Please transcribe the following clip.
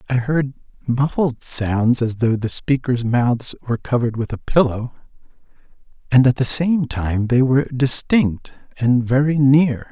I heard muffled sounds as though the speakers' mouths were covered with a pillow, and at the same time they were distinct and very near.